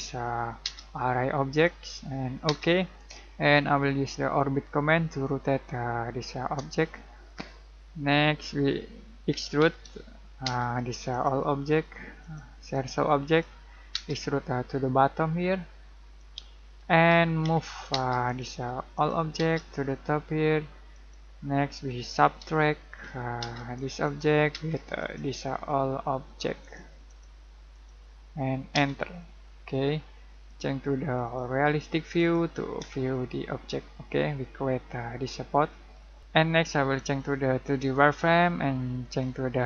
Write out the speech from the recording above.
array objects, and OK. And I will use the orbit command to rotate this object. Next, we extrude this all object, circle object, extrude to the bottom here, and move this all object to the top here. Next, we subtract this object with this all object, and enter. Okay, change to the realistic view to view the object. Okay, we create this pot. And next I will change to the 2D wireframe and change to the